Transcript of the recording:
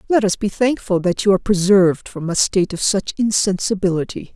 Let us be thankful that you are preserved from a state of such insensibility.